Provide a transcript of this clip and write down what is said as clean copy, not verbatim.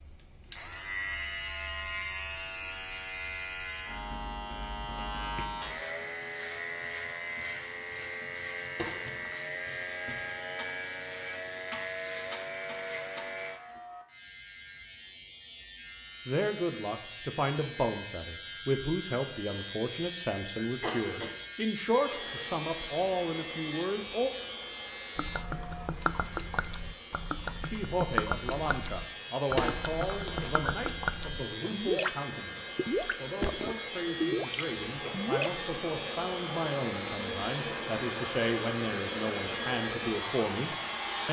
Their good luck to find a bone setter, with whose help the unfortunate Samson was cured. In short, to sum up all in a few words, Quixote of La Mancha, otherwise called the Knight of the Rueful Countenance. Although self-praise is degrading, I must of course found my own sometime, that is to say, when there is no one at hand to do it for me.